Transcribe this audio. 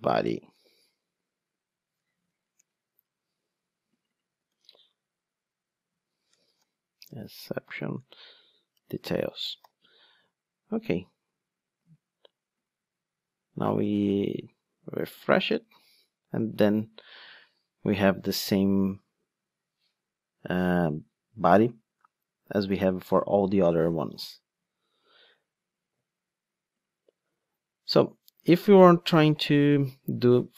body. Exception details. Okay. Now we refresh it, and then we have the same body as we have for all the other ones. So if we were trying to do